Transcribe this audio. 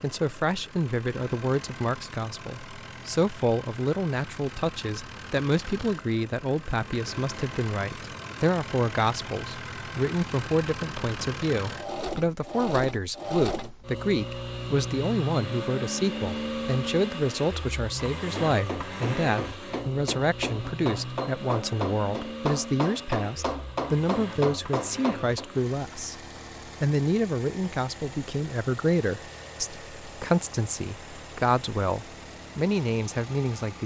And so fresh and vivid are the words of Mark's Gospel, so full of little natural touches that most people agree that old Papias must have been right. There are 4 Gospels, written from 4 different points of view, but of the 4 writers, Luke, the Greek, was the only one who wrote a sequel and showed the results which our Savior's life and death and resurrection produced at once in the world. But as the years passed, the number of those who had seen Christ grew less, and the need of a written gospel became ever greater. Constancy, God's will. Many names have meanings like